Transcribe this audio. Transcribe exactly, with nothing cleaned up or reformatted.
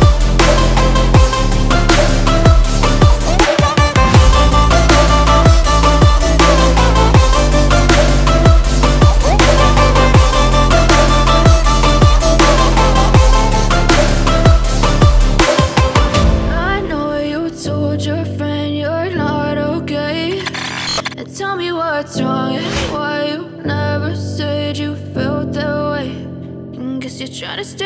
Tell me what's wrong and why you never said you felt that way. And guess you're trying to stay